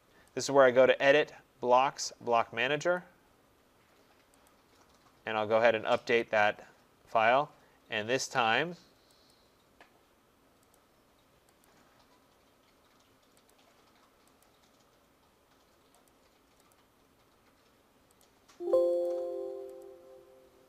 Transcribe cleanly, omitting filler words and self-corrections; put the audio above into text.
This is where I go to Edit, Blocks, Block Manager. And I'll go ahead and update that file. And this time,